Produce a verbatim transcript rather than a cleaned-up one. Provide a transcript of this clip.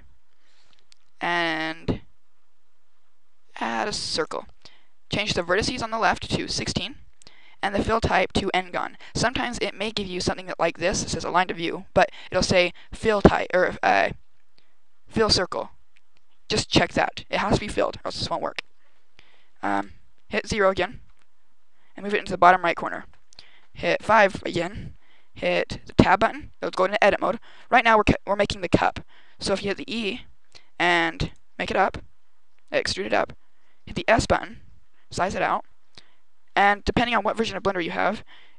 and add a circle. Change the vertices on the left to sixteen and the fill type to N-gon. Sometimes it may give you something that like this. It says align to view, but it'll say fill type or uh, fill circle. Just check that. It has to be filled, or else this won't work. Um, hit zero again, and move it into the bottom right corner. Hit five again. Hit the tab button. It'll go into edit mode. Right now we're we're making the cup. So if you hit the E and make it up, extrude it up, hit the S button, size it out, and depending on what version of Blender you have,